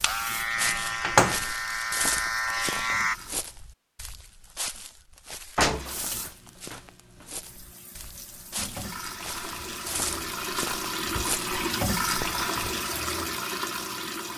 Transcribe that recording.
(no speech)